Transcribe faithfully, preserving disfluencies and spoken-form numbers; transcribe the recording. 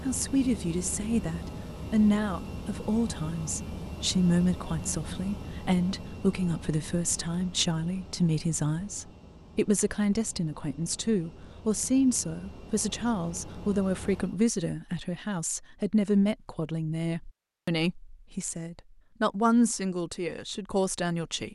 How sweet of you to say that, and now, of all times, she murmured quite softly, and, looking up for the first time shyly to meet his eyes. It was a clandestine acquaintance too, or seemed so, for Sir Charles, although a frequent visitor at her house, had never met Quadling there. "Tony," he said, "not one single tear should course down your cheek.